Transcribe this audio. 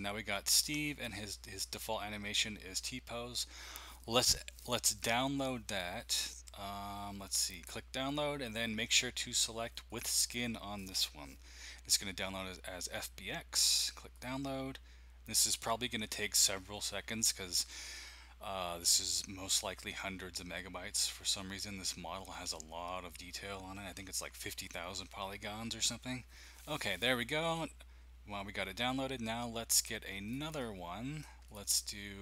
Now we got Steve, and his default animation is T-pose. Let's download that. Let's see, click download, and then make sure to select with skin on this one. It's going to download as FBX. Click download. This is probably going to take several seconds because this is most likely hundreds of megabytes. For some reason, this model has a lot of detail on it. I think it's like 50,000 polygons or something. Okay, there we go. Well, we got it downloaded. Now let's get another one. Let's do